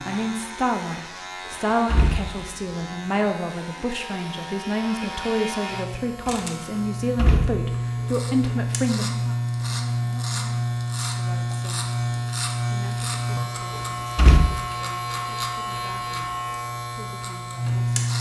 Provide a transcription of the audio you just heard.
And then Starlight. Starlight the cattle stealer, the mail robber, the bushranger, whose name was notorious over the 3 colonies in New Zealand to boot, your intimate friend of mine.